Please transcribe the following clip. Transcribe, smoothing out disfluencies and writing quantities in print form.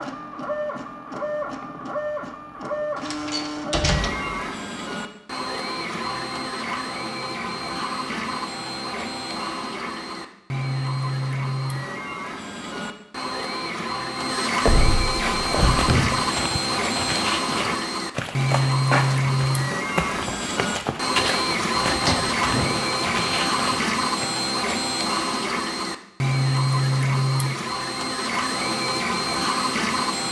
(no speech)